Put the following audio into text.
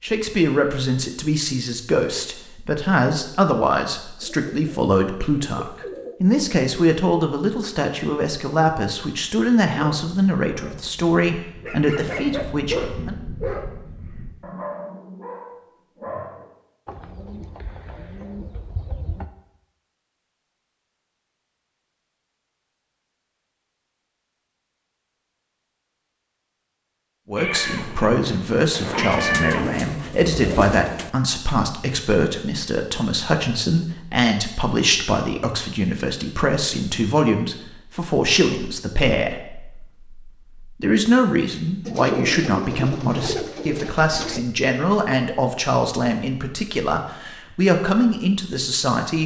Shakespeare represents it to be Caesar's ghost, but has, otherwise, strictly followed Plutarch. In this case we are told of a little statue of Aesculapius which stood in the house of the narrator of the story, and at the feet of which works in prose and verse of Charles and Mary Lamb, edited by that unsurpassed expert, Mr. Thomas Hutchinson, and published by the Oxford University Press in 2 volumes for 4 shillings the pair. There is no reason why you should not become a modest of the classics in general, and of Charles Lamb in particular. We are coming into the society